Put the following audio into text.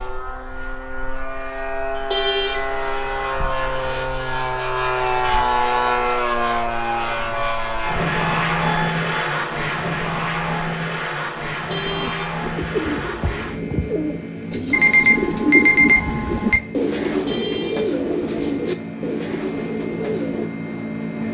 (no speech)